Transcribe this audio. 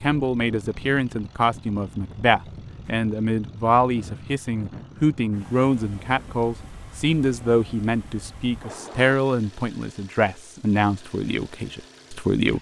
Kemble made his appearance in the costume of Macbeth, and amid volleys of hissing, hooting, groans, and catcalls, seemed as though he meant to speak a sterile and pointless address announced for the occasion.